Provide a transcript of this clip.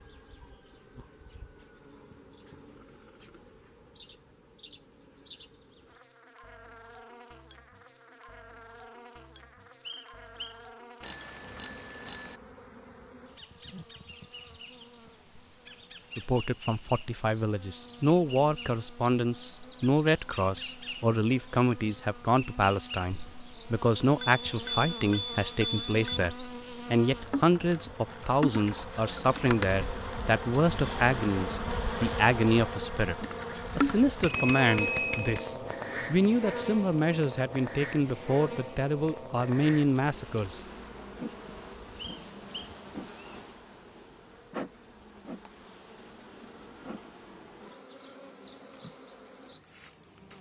Reported from 45 villages. No war correspondents, no Red Cross or relief committees have gone to Palestine because no actual fighting has taken place there. And yet hundreds of thousands are suffering there, that worst of agonies, the agony of the spirit. A sinister command, this. We knew that similar measures had been taken before the terrible Armenian massacres.